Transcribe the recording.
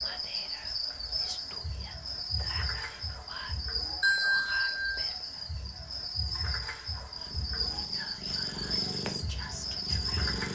Madera es tuya, trata de probar, arrojar perlas. You know your life is just a dream.